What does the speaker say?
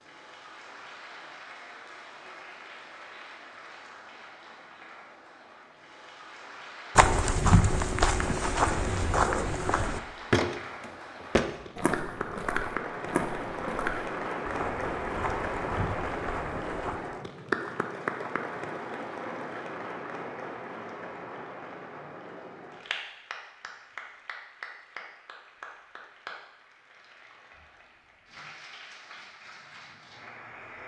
(no speech)